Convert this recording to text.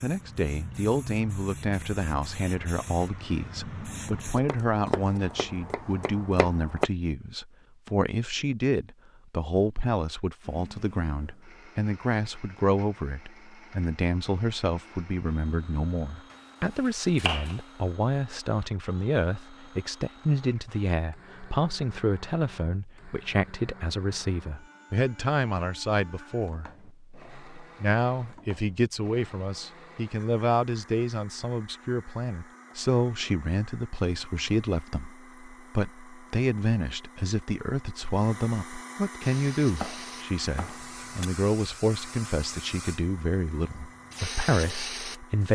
The next day, the old dame who looked after the house handed her all the keys, but pointed her out one that she would do well never to use, for if she did, the whole palace would fall to the ground, and the grass would grow over it, and the damsel herself would be remembered no more. At the receiving end, a wire starting from the earth extended into the air, passing through a telephone which acted as a receiver. We had time on our side before. Now, if he gets away from us, he can live out his days on some obscure planet. So she ran to the place where she had left them, but they had vanished as if the earth had swallowed them up. "What can you do?" she said, and the girl was forced to confess that she could do very little. Paris